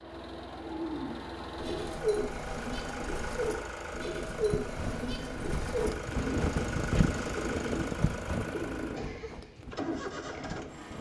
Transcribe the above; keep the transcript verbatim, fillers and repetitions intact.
(no speech)